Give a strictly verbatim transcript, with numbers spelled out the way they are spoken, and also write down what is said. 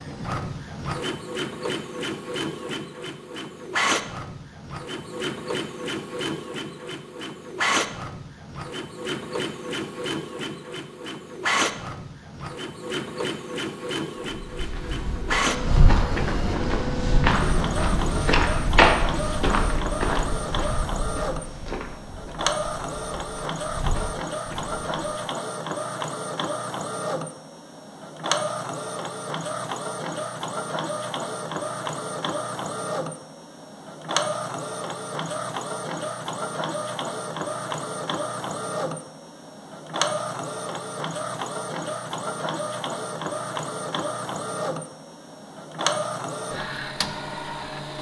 (no speech)